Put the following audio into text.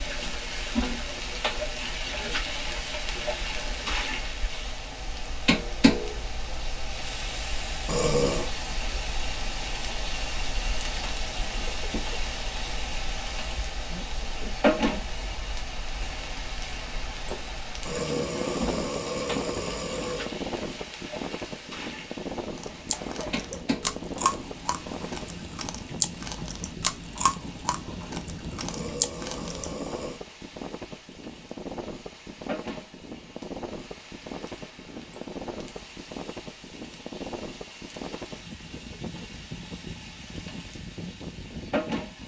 (no speech)